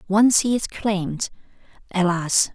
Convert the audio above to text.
once he is claimed, alas,